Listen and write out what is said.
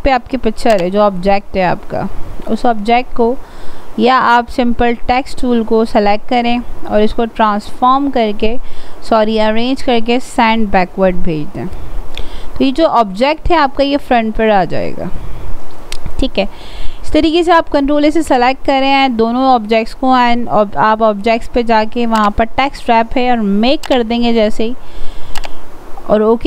पे आपकी पिक्चर है, जो ऑब्जेक्ट है आपका, उस ऑब्जेक्ट को या आप सिंपल टेक्स्ट टूल को सेलेक्ट करें और इसको ट्रांसफॉर्म करके अरेंज करके सेंड बैकवर्ड भेज दें। तो ये जो ऑब्जेक्ट है आपका ये फ्रंट पर आ जाएगा। ठीक है, इस तरीके से आप कंट्रोल से सेलेक्ट करें हैं दोनों ऑब्जेक्ट्स को एंड आप ऑब्जेक्ट्स पे जाके वहाँ पर टेक्स्ट रैप है और मेक कर देंगे जैसे ही, और ओके